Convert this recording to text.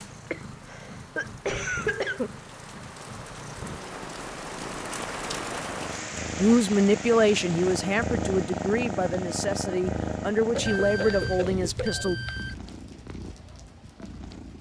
Wu's manipulation, he was hampered to a degree by the necessity under which he labored of holding his pistol